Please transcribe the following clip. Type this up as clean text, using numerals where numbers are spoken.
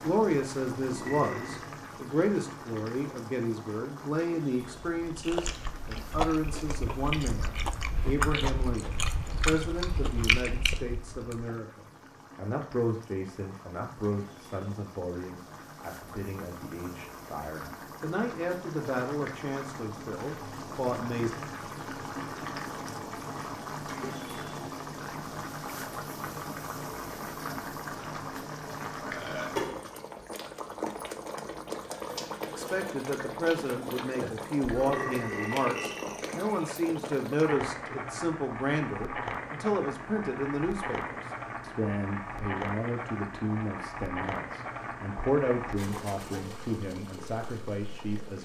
Glorious as this was, the greatest glory of Gettysburg lay in the experiences and utterances of one man, Abraham Lincoln, President of the United States of America. An uprose Basin, and uprose sons of Boreas, as fitting as the age fired. The night after the Battle of Chancellorsville, fought May. Expected that the President would make a few offhand remarks, no one seems to have noticed its simple grandeur until it was printed in the newspapers. Then they wandered to the tomb of Stenhouse, and poured out drink offerings to him, and sacrificed sheep as